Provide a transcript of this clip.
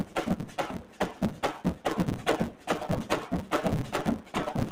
(no speech)